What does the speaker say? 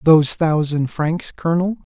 Those 1,000 francs, Colonel?